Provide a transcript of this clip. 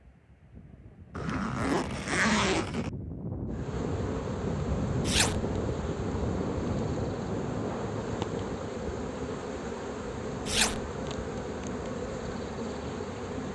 (no speech)